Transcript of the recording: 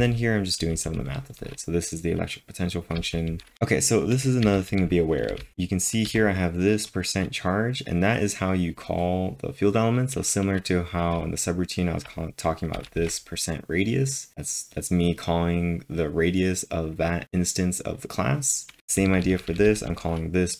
Then here I'm just doing some of the math with it. So this is the electric potential function. Okay, so this is another thing to be aware of. You can see here I have this % charge, and that is how you call the field element. So similar to how in the subroutine I was talking about this % radius. That's me calling the radius of that instance of the class. Same idea for this. I'm calling this